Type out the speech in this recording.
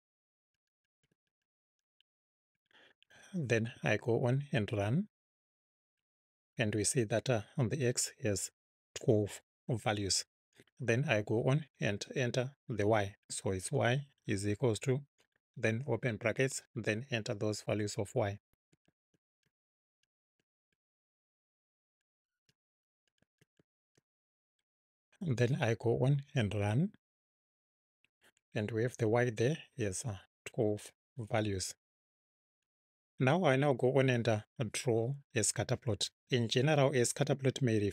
Then I go on and run, and we see that on the X has 12 values. Then I go on and enter the Y. So it's Y is equals to, then open brackets, then enter those values of Y. Then I go on and run, and we have the Y there is 12 values. Now I go on and draw a scatter plot. In general, a scatter plot may